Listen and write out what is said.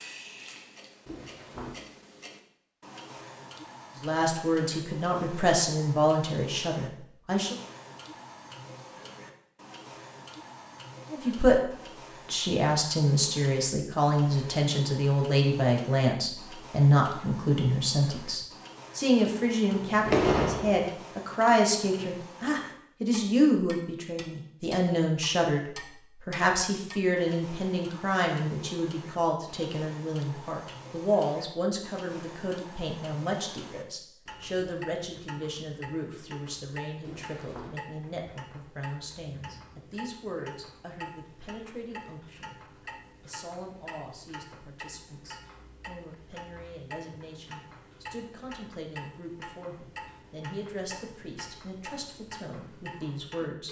At his last words he could not repress an involuntary shudder. "I shall—" "Where have you put—" she asked him mysteriously, calling his attention to the old lady by a glance, and not concluding her sentence. Seeing a Phrygian captive at his head, a cry escaped her. "Ah! It is you who have betrayed me!" The unknown shuddered. Perhaps he feared an impending crime in which he would be called to take an unwilling part. The walls, once covered with a coat of paint now much defaced, showed the wretched condition of the roof through which the rain had trickled, making a network of brown stains. At these words, uttered with penetrating unction, a solemn awe seized the participants. A form of penury and resignation stood contemplating the group before him. Then he addressed the priest in a trustful tone with these words.